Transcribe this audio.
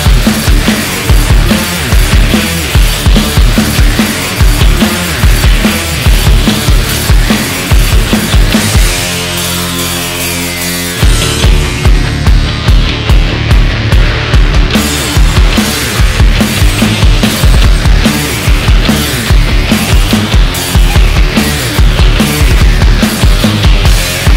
(no speech)